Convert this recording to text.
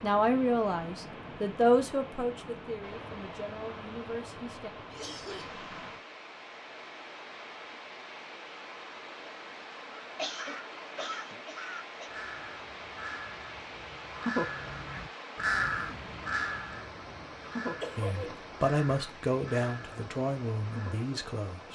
Now I realize that those who approach the theory from a general university standpoint But I must go down to the drawing room in these clothes.